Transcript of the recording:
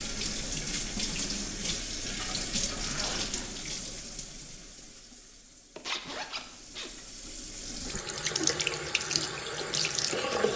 (no speech)